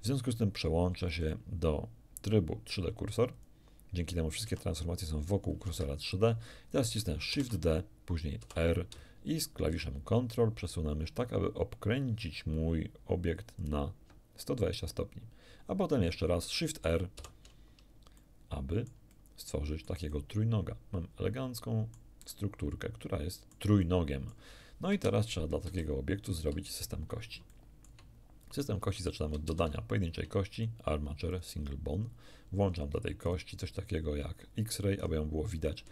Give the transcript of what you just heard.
W związku z tym przełączę się do trybu 3D kursor. Dzięki temu wszystkie transformacje są wokół kursora 3D. Teraz wcisnę Shift D, później R i z klawiszem Ctrl przesunę mysz tak, aby obkręcić mój obiekt na 120 stopni. A potem jeszcze raz Shift R, aby stworzyć takiego trójnoga. Mam elegancką strukturkę, która jest trójnogiem. No i teraz trzeba dla takiego obiektu zrobić system kości. System kości zaczynamy od dodania pojedynczej kości, armature, single bone. Włączam do tej kości coś takiego jak X-ray, aby ją było widać